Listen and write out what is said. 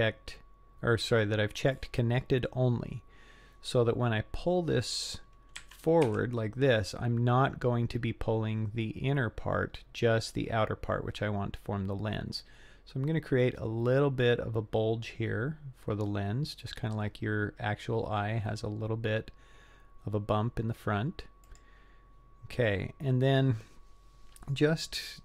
checked connected only, so that when I pull this forward like this, I'm not going to be pulling the inner part, just the outer part, which I want to form the lens. So I'm going to create a little bit of a bulge here for the lens, just kind of like your actual eye has a little bit of a bump in the front. Okay, and then just